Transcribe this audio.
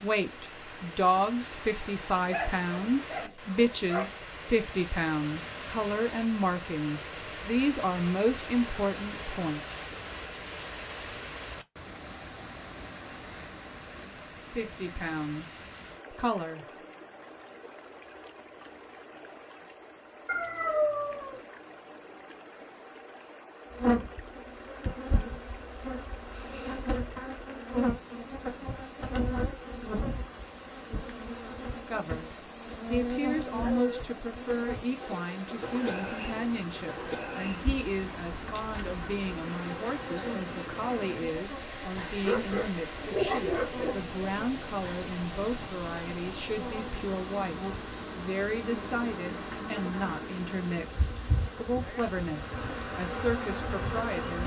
Weight: dogs 55 pounds, bitches 50 pounds. Color and markings. These are most important points. 50 pounds. Color. Discovered. He appears almost to prefer equine to human companionship, and he is as fond of being among horses as the collie is of being in the midst of sheep. The ground color in both varieties should be pure white, very decided and not intermixed. Cleverness. As circus proprietors,